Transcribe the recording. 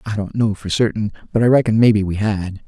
I don't know for certain, but I reckon maybe we had.